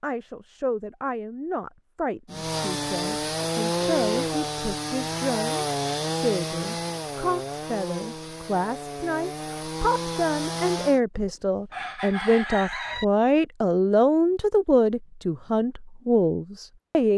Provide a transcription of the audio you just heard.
I shall show that I am not frightened," he said, and so he took his drum, silver, cock's feather, clasp knife, pop gun, and air pistol, and went off quite alone to the wood to hunt wolves.